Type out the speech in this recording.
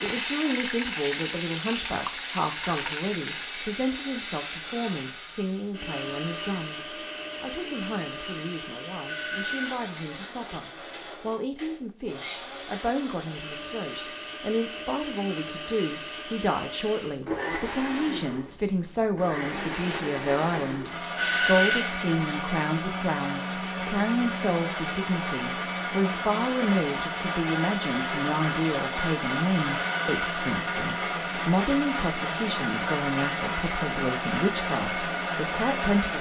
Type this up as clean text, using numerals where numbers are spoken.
It was during this interval that the little hunchback, half drunk already, presented himself before me, singing and playing on his drum. I took him home to amuse my wife, and she invited him to supper. While eating some fish, a bone got into his throat, and in spite of all we could do, he died shortly. The Tahitians, fitting so well into the beauty of their island, gold of skin and crowned with flowers, carrying themselves with dignity, were as far removed as could be imagined from the ideal of pagan men. For instance, mobbing and prosecutions growing out of popular belief in witchcraft were quite plentiful